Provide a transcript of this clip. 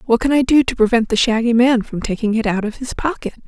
What can I do to prevent the Shaggy Man from taking it out of his pocket?